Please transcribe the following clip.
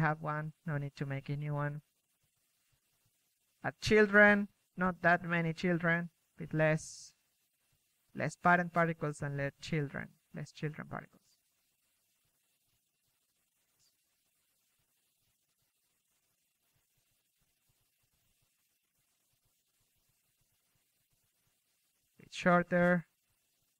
have one, no need to make a new one. Children, not that many children, bit less parent particles and less children particles. Bit shorter,